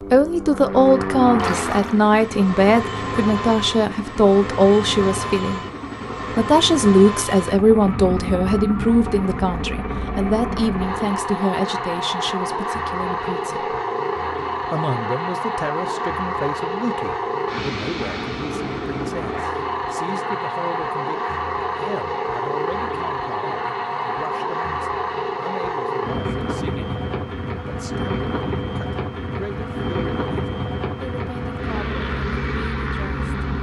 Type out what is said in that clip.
Only to the old countess at night in bed could Natasha have told all she was feeling. Natasha's looks, as everyone told her, had improved in the country, and that evening, thanks to her agitation, she was particularly pretty. Among them was the terror-stricken face of Loki, who nowhere could he see the princess. Seized with the horrible conviction that hell had already come to her, he rushed amongst them, unable to laugh and sing anymore, but still cut greater fury than ever.